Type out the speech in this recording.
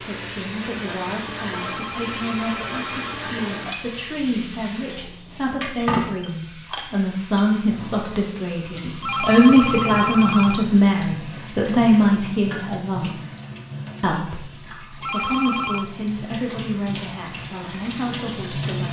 It seemed that the wild flowers had taken in their sweetest hue, the trees their richest Sabbath day green, and the sun his softest radiance, only to gladden the heart of Mary, that they might hear her love. Help! Upon this broad hint everybody rose ahead, while I made out the horse to run.